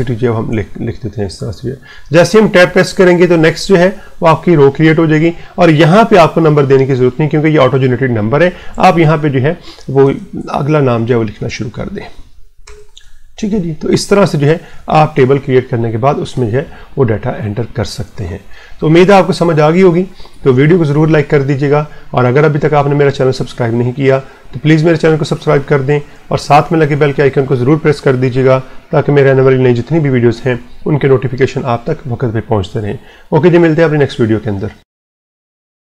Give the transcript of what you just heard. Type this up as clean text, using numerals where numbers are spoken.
जो हम लिख देते हैं इस तरह से। जैसे हम टैब प्रेस करेंगे तो नेक्स्ट जो है वो आपकी रो क्रिएट हो जाएगी और यहाँ पे आपको नंबर देने की जरूरत नहीं क्योंकि ये ऑटो जनरेटेड नंबर है। आप यहाँ पे जो है वो अगला नाम जो है वो लिखना शुरू कर दें। ठीक है जी, तो इस तरह से जो है आप टेबल क्रिएट करने के बाद उसमें जो है वो डाटा एंटर कर सकते हैं। तो उम्मीद है आपको समझ आ गई होगी। तो वीडियो को ज़रूर लाइक कर दीजिएगा और अगर अभी तक आपने मेरा चैनल सब्सक्राइब नहीं किया तो प्लीज़ मेरे चैनल को सब्सक्राइब कर दें और साथ में लगे बेल के आइकन को ज़रूर प्रेस कर दीजिएगा ताकि मेरे आने वाली नई जितनी भी वीडियोज़ हैं उनके नोटिफिकेशन आप तक वक्त पे पहुँचते रहें। ओके जी, मिलते हैं अपनी नेक्स्ट वीडियो के अंदर।